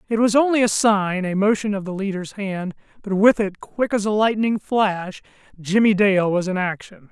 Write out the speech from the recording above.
It was only a sign, a motion of the leader's hand, but with it, quick as a lightning flash, Jimmie Dale was in action.